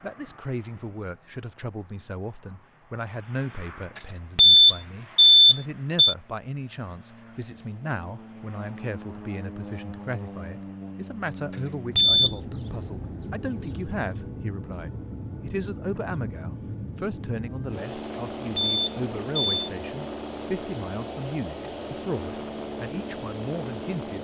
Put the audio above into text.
That this craving for work should have troubled me so often when I had no paper, pens and ink by me, and that it never, by any chance, visits me now when I am careful to be in a position to gratify it, is a matter over which I have often puzzled. "I don't think you have," he replied. "It is at Oberammergau, first turning on the left after you leave Ober railway station, 50 miles from Munich. A fraud, and each one more than hinted